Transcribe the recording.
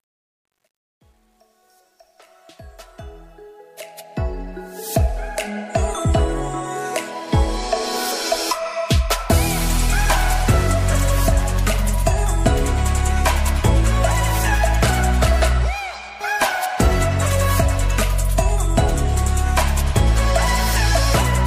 (no speech)